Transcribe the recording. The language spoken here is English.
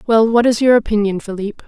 Well, what is your opinion, Philippe?